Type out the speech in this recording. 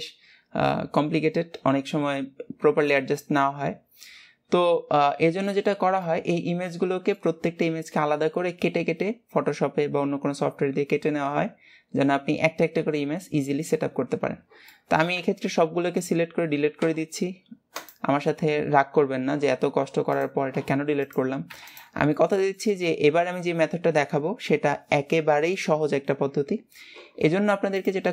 Complicated, অনেক সময় properly adjust না হয়। তো এই জন্য যেটা করা হয়, এই ইমেজগুলোকে প্রত্যেকটা ইমেজকে আলাদা করে কেটে কেটে ফটোশপে বা অন্য কোনো সফটওয়্যার দিয়ে কেটে নেওয়া হয়, যেন আপনি একটা একটা করে ইমেজ ইজিলি সেট আপ করতে পারেন। তো আমি এক্ষেত্রে সবগুলোকে সিলেক্ট করে ডিলিট করে দিচ্ছি। আমার সাথে রাগ করবেন না যে এত কষ্ট করার পর এটা কেন ডিলিট করলাম। আমি কথা দিচ্ছি যে এবার আমি যে মেথডটা দেখাবো সেটা একেবারেই সহজ একটা পদ্ধতি। এজন্য আপনাদেরকে যেটা